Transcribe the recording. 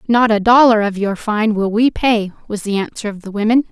"Not $1 of your fine will we pay," was the answer of the women.